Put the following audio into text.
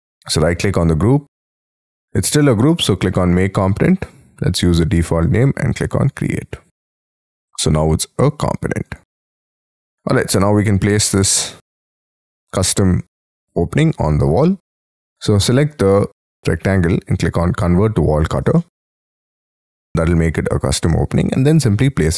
So right click on the group. It's still a group, so click on make component. Let's use the default name and click on create. So now it's a component. Alright, so now we can place this custom opening on the wall. So select the rectangle and click on convert to wall cutter. That will make it a custom opening, and then simply place